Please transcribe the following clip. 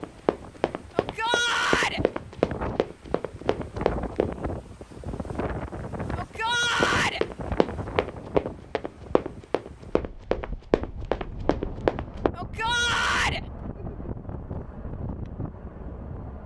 Oh, God! Oh, God! Oh, God!